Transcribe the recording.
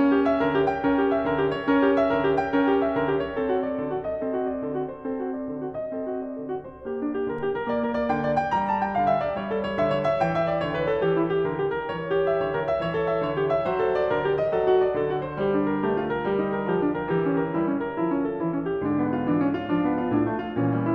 (no speech)